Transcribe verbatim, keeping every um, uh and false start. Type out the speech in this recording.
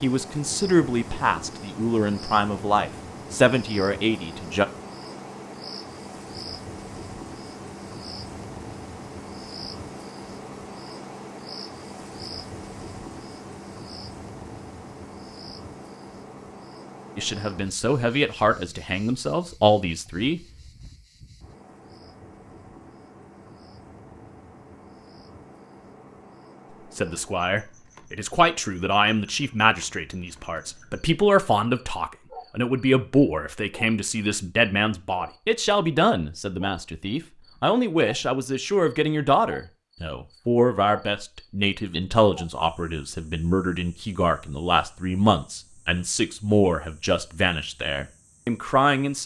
he was considerably past the Ulleran prime of life, seventy or eighty to judge. They should have been so heavy at heart as to hang themselves, all these three. Said the squire. It is quite true that I am the chief magistrate in these parts, but people are fond of talking, and it would be a bore if they came to see this dead man's body. It shall be done, said the master thief. I only wish I was as sure of getting your daughter. No, four of our best native intelligence operatives have been murdered in Keegark in the last three months, and six more have just vanished there. I'm crying inside.